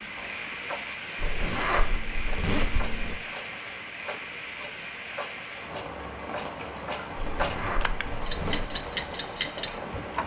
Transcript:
(no speech)